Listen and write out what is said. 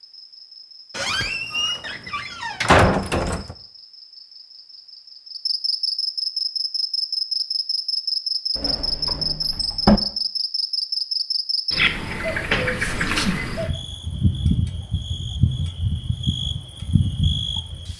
(no speech)